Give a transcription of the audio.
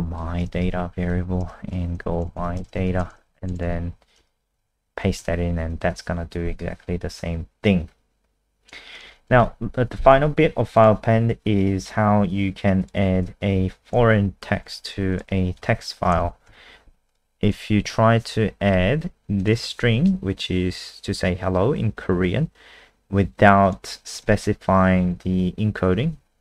my data variable and go my data and then paste that in, and that's gonna do exactly the same thing. Now the final bit of FilePen is how you can add a foreign text to a text file. If you try to add this string, which is to say hello in Korean, without specifying the encoding,